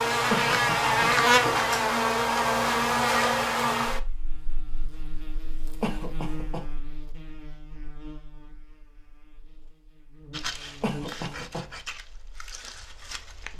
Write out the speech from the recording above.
(no speech)